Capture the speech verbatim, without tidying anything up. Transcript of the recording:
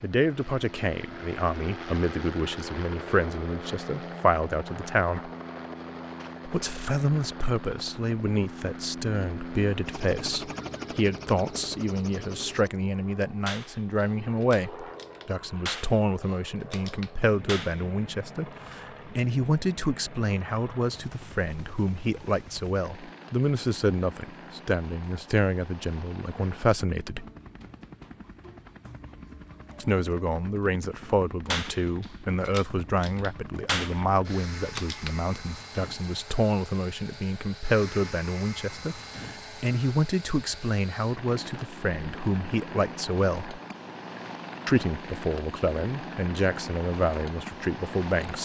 The day of departure came, and the army, amid the good wishes of many friends in Winchester, filed out of the town. What fathomless purpose lay beneath that stern, bearded face? He had thoughts even yet of striking the enemy that night and driving him away. Jackson was torn with emotion at being compelled to abandon Winchester, and he wanted to explain how it was to the friend whom he liked so well. The minister said nothing, standing and staring at the general like one fascinated. Snows were gone, the rains that followed were gone too, and the earth was drying rapidly under the mild winds that blew from the mountains. Jackson was torn with emotion at being compelled to abandon Winchester, and he wanted to explain how it was to the friend whom he liked so well. Retreating before McClellan, and Jackson in the valley must retreat before Banks.